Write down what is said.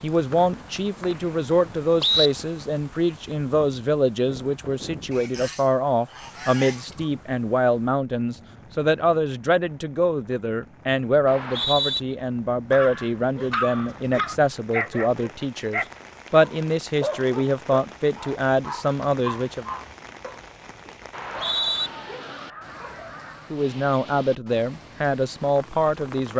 He was wont chiefly to resort to those places, and preach in those villages which were situated afar off, amid steep and wild mountains, so that others dreaded to go thither, and whereof the poverty and barbarity rendered them inaccessible to other teachers. But in this history we have thought fit to add some others which have who is now abbot there, had a small part of these